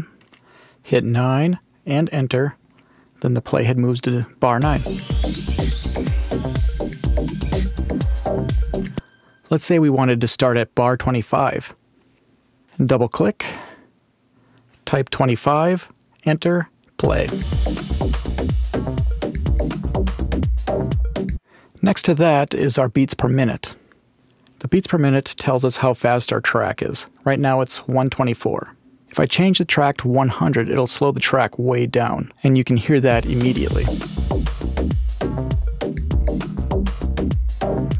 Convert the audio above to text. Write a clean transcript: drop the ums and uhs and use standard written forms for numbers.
hit 9 and enter, then the playhead moves to bar 9. Let's say we wanted to start at bar 25. Double click, type 25, enter, play. Next to that is our beats per minute. The beats per minute tells us how fast our track is. Right now it's 124. If I change the track to 100, it'll slow the track way down, and you can hear that immediately.